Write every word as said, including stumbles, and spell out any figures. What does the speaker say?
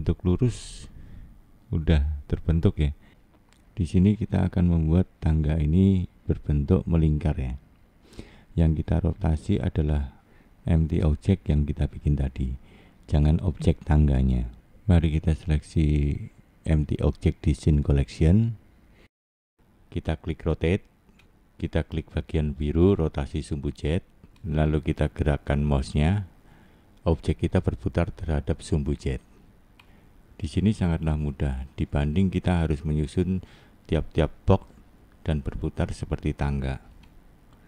bentuk lurus udah terbentuk ya. Di sini kita akan membuat tangga ini berbentuk melingkar ya. Yang kita rotasi adalah empty object yang kita bikin tadi, jangan objek tangganya. Mari kita seleksi empty object di scene collection. Kita klik rotate, kita klik bagian biru rotasi sumbu jet, lalu kita gerakkan mouse-nya. Objek kita berputar terhadap sumbu jet. Di sini sangatlah mudah dibanding kita harus menyusun tiap-tiap box dan berputar seperti tangga.